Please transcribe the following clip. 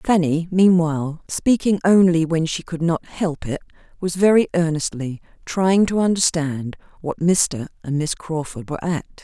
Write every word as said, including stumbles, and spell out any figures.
Fanny, meanwhile, speaking only when she could not help it, was very earnestly trying to understand what Mister and Miss Crawford were at.